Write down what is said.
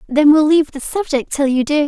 Then we'll leave the subject till you do.